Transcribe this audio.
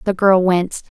The girl winced.